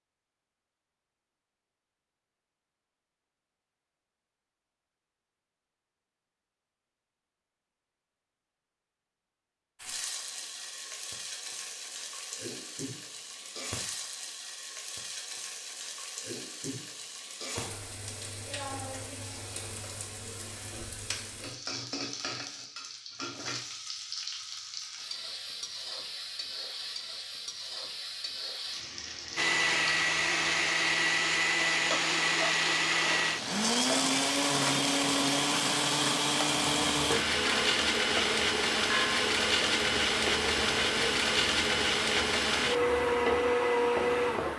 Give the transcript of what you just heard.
(no speech)